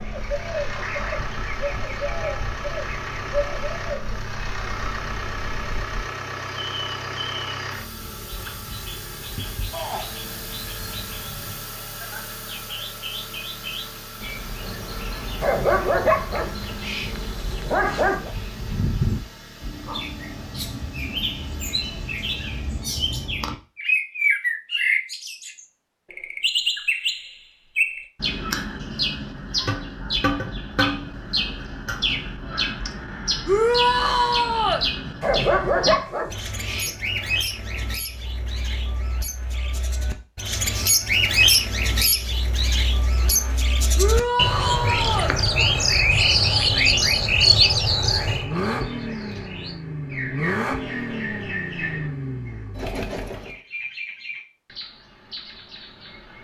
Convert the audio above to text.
(no speech)